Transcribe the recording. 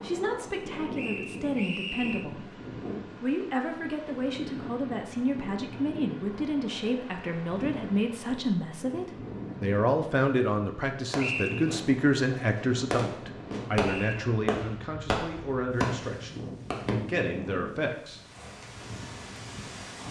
She's not spectacular, but steady and dependable. Will you ever forget the way she took hold of that senior pageant committee and whipped it into shape after Mildred had made such a mess of it? They are all founded on the practices that good speakers and actors adopt, either naturally and unconsciously or under instruction, in getting their effects.